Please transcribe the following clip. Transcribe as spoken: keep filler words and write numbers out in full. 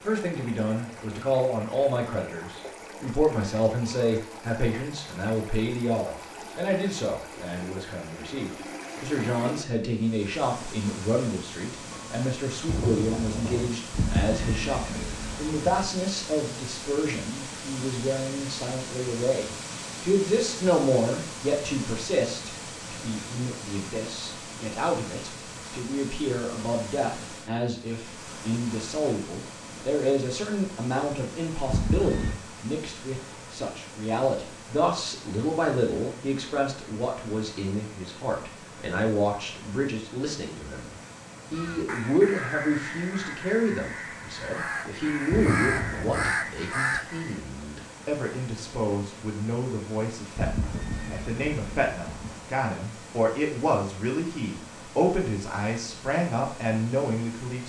First thing to be done was to call on all my creditors, report myself and say, have patience, and I will pay thee all. And I did so, and it was kindly received. Mister Johns had taken a shop in Rundle Street, and Mister Sweet William was engaged as his shopman. In the vastness of dispersion, he was wearing silently away. To exist no more, yet to persist, to be in the abyss, yet out of it, to reappear above death as if indissoluble, there is a certain amount of impossibility mixed with such reality. Thus, little by little, he expressed what was in his heart, and I watched Bridget listening to him. He would have refused to carry them, he said, if he knew what they contained. Ever indisposed would know the voice of Fetnah. At the name of Fetnah, Ganem, for it was really he, opened his eyes, sprang up, and knowing the Caliph